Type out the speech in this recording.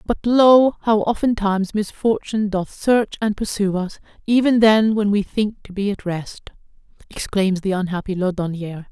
But lo, how oftentimes misfortune doth search and pursue us, even then when we think to be at rest, exclaims the unhappy Laudonnière.